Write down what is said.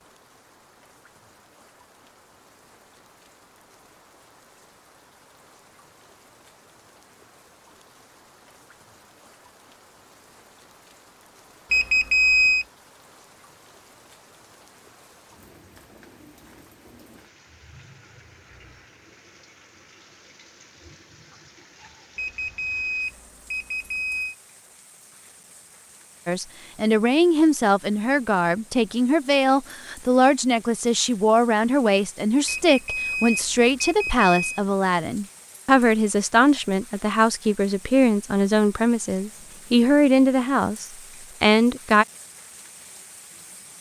And arraying himself in her garb, taking her veil, the large necklaces she wore around her waist, and her stick, went straight to the palace of Aladdin. Covered his astonishment at the housekeeper's appearance on his own premises, he hurried into the house, and